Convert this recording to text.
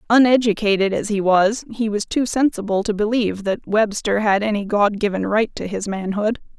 Uneducated as he was too sensible to believe that Webster had any God-given right to his manhood.